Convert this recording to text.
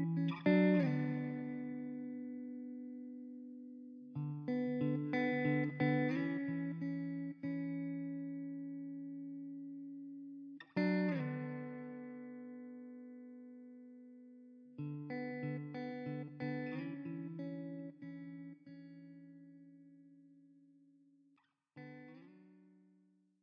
(no speech)